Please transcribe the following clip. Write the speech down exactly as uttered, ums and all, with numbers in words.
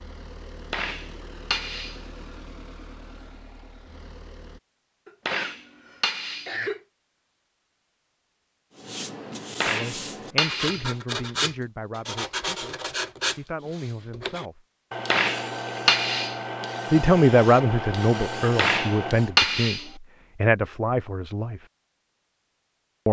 and saved him from being injured by Robin Hood's people, he thought only of himself. They tell me that Robin Hood's a noble earl who offended the king, and had to fly for his life.